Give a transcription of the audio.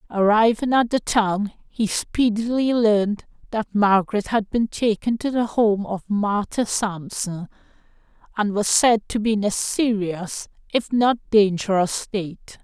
Arriving at the town, he speedily learned that Margaret had been taken to the home of Martha Sampson and was said to be in a serious, if not dangerous, state.